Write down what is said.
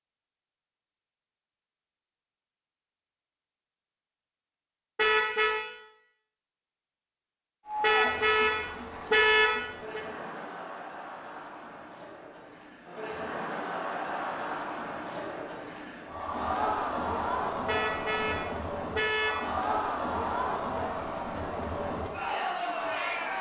(no speech)